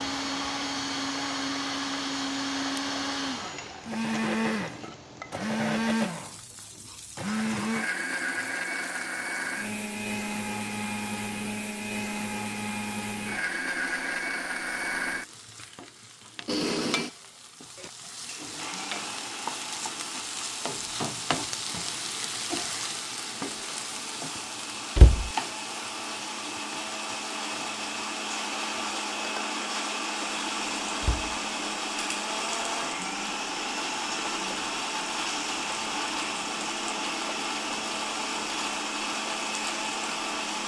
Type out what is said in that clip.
(no speech)